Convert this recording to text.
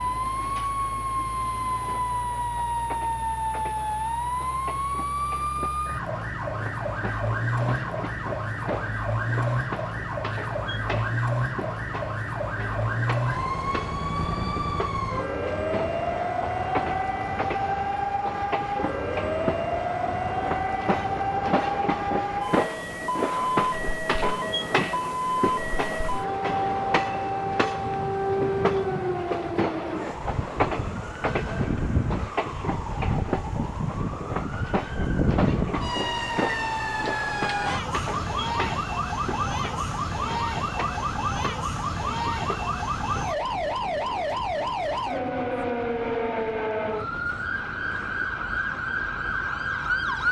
(no speech)